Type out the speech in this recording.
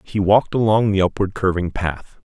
He walked along the upward curving path.